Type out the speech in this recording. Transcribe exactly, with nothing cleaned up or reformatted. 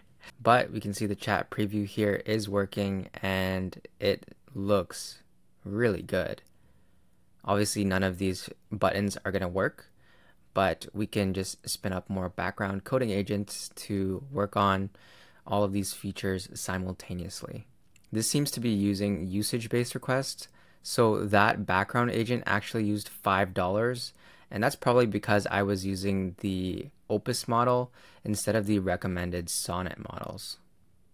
But we can see the chat preview here is working and it looks really good. Obviously none of these buttons are going to work, but we can just spin up more background coding agents to work on all of these features simultaneously. This seems to be using usage-based requests, so that background agent actually used five dollars, and that's probably because I was using the Opus model instead of the recommended Sonnet models.